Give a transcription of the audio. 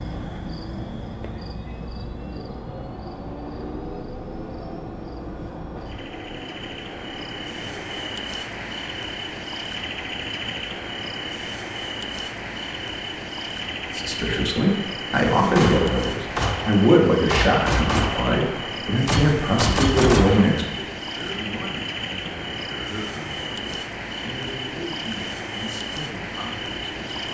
Suspiciously, I often look like this. I would like a shot, to be polite, but I can't possibly get a romance.